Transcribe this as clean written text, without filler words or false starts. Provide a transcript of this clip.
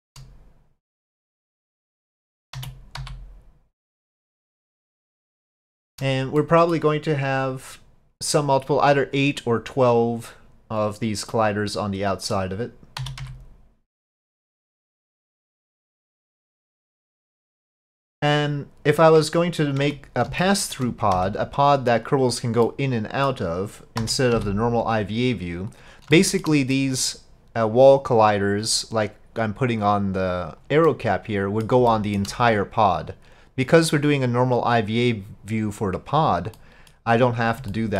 And we're probably going to have some multiple, either 8 or 12 of these colliders on the outside of it. And if I was going to make a pass-through pod, a pod that Kerbals can go in and out of, instead of the normal IVA view, basically these wall colliders, like I'm putting on the arrow cap here, would go on the entire pod. Because we're doing a normal IVA view for the pod, I don't have to do that.